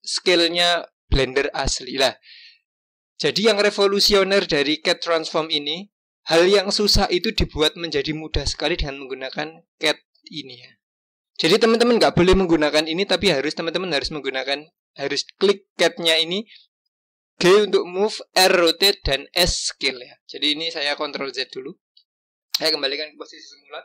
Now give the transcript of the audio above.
scale-nya Blender asli lah. Jadi yang revolusioner dari CAD Transform ini, hal yang susah itu dibuat menjadi mudah sekali dengan menggunakan CAD ini ya. Jadi teman-teman nggak boleh menggunakan ini, tapi teman-teman harus klik CAD-nya ini, G untuk move, R rotate, dan S scale ya. Jadi ini saya Ctrl Z dulu. Saya kembalikan ke posisi semula.